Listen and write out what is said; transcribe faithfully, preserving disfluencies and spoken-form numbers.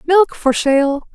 Milk for sale.